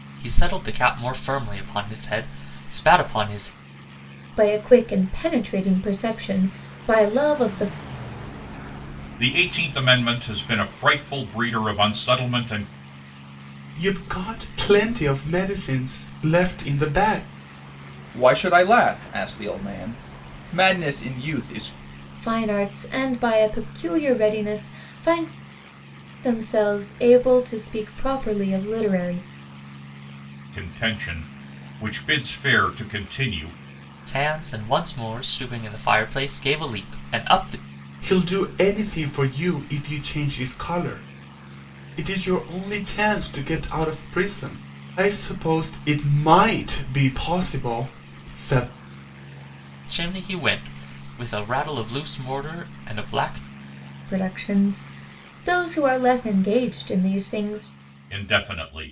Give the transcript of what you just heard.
He settled the cap more firmly upon his head, spat upon his... By a quick and penetrating perception, by love of the... The 18th Amendment has been a frightful breeder of unsettlement and... You've got plenty of medicines left in the bag. Why should I laugh? Asked the old man. Madness in youth is... Fine arts, and by a peculiar readiness, find themselves able to speak properly of literary contention, which bids fair to continue. His hands, and once more, stooping in the fireplace, gave a leap, and up the... He'll do anything for you if you change his color. It is your only chance to get out of prison. I supposed it might be possible, said... Chimney he went, with a rattle of loose mortar and a black... Productions. Those who are less engaged in these things... Indefinitely.